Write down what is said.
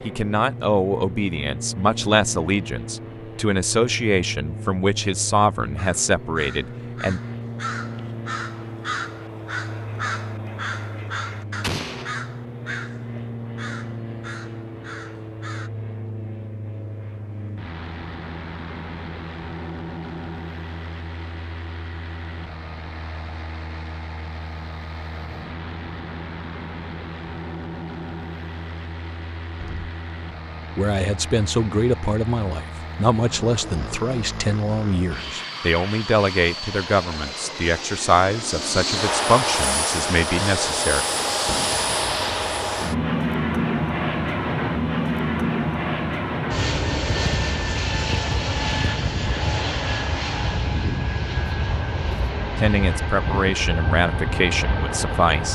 He cannot owe obedience, much less allegiance, to an association from which his sovereign has separated, and where I had spent so great a part of my life, not much less than thrice 10 long years. They only delegate to their governments the exercise of such of its functions as may be necessary. Pending its preparation and ratification would suffice.